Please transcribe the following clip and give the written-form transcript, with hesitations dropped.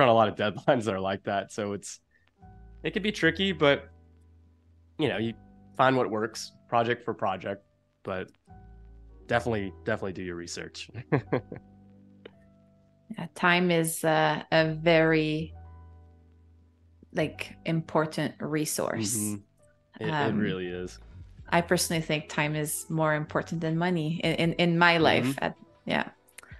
on a lot of deadlines that are like that. So it could be tricky, but you find what works project for project, but definitely do your research. Yeah, time is a very important resource. Mm-hmm. It really is. I personally think time is more important than money in my life. Mm-hmm.